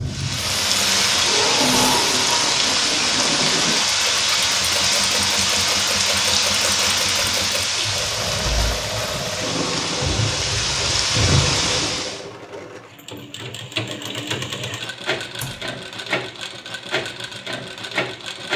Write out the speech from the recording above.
(no speech)